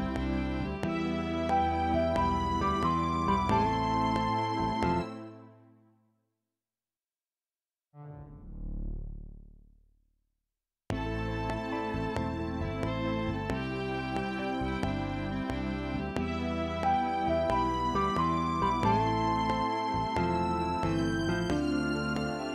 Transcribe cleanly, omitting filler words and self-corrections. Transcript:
(no speech)